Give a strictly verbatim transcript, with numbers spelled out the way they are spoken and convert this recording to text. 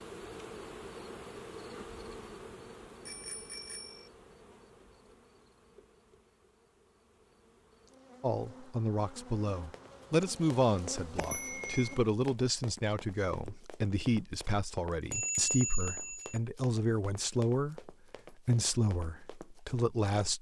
All on the rocks below. Let us move on, said Block. 'Tis but a little distance now to go, and the heat is past already. Steeper, and Elzevir went slower and slower, till at last